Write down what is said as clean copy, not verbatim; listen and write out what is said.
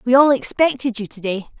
We all expected you today.